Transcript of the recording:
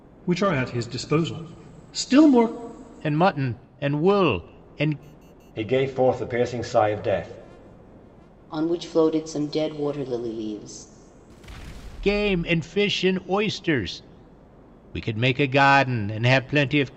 which are at his disposal. Still more... and mutton, and wool, and... He gave forth a piercing sigh of death, on which floated some dead water lily leaves. Game and fish and oysters. We could make a garden and have plenty of